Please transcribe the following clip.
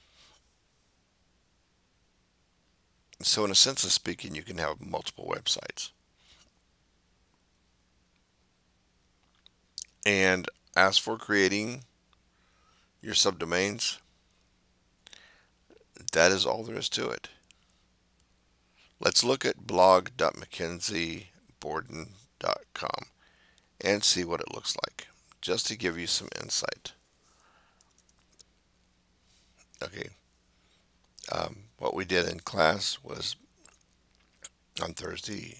So in a sense of speaking, you can have multiple websites. And as for creating your subdomains, that is all there is to it. Let's look at blog.mackenzieborden.com and see what it looks like, just to give you some insight. Okay, what we did in class was on Thursday,